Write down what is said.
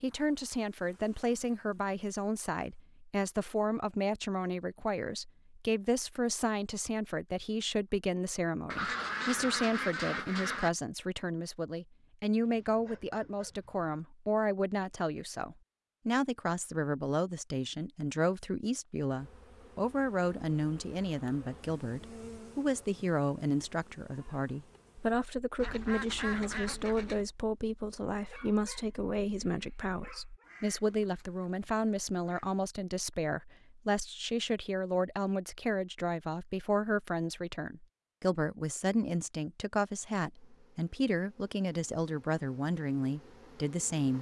He turned to Sanford, then placing her by his own side, as the form of matrimony requires, gave this for a sign to Sanford that he should begin the ceremony. Mr. Sanford did, in his presence, returned Miss Woodley, and you may go with the utmost decorum, or I would not tell you so. Now they crossed the river below the station and drove through East Beulah, over a road unknown to any of them but Gilbert, who was the hero and instructor of the party. But after the crooked magician has restored those poor people to life, you must take away his magic powers. Miss Woodley left the room and found Miss Milner almost in despair, lest she should hear Lord Elmwood's carriage drive off before her friend's return. Gilbert, with sudden instinct, took off his hat, and Peter, looking at his elder brother wonderingly, did the same.